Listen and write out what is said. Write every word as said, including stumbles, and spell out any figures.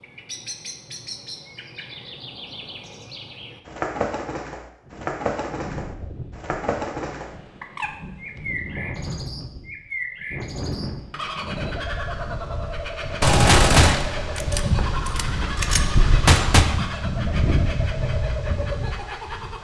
(no speech)